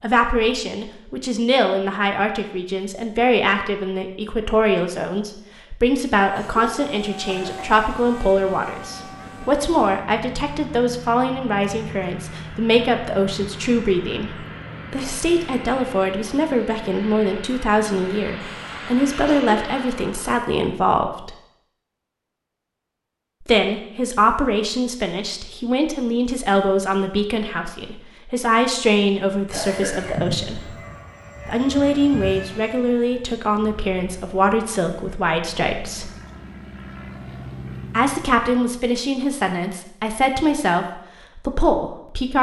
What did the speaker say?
Evaporation, which is nil in the high Arctic regions and very active in the equatorial zones, brings about a constant interchange of tropical and polar waters. What's more, I've detected those falling and rising currents that make up the ocean's true breathing. The estate at Delaford was never reckoned more than 2,000 a year, and his brother left everything sadly involved. Then, his operations finished, he went and leaned his elbows on the beacon housing, his eyes straying over the surface of the ocean. The undulating waves regularly took on the appearance of watered silk with wide stripes. As the captain was finishing his sentence, I said to myself, "The pole, Peacock